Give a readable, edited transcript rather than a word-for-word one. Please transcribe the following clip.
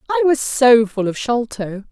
I was so full of Sholto.